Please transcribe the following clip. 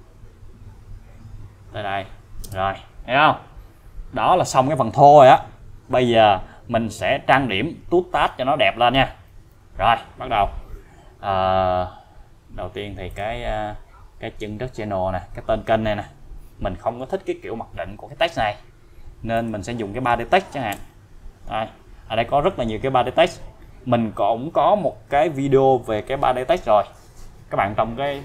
Đây rồi, thấy không? Đó là xong cái phần thô rồi á. Bây giờ mình sẽ trang điểm tút tát cho nó đẹp lên nha. Rồi bắt đầu. Đầu tiên thì cái chân đất channel nè, cái tên kênh này nè, mình không có thích cái kiểu mặc định của cái text này nên mình sẽ dùng cái 3D text chẳng hạn. Đây, ở đây có rất là nhiều cái 3D text. Mình cũng có một cái video về cái 3D text rồi. Các bạn trong cái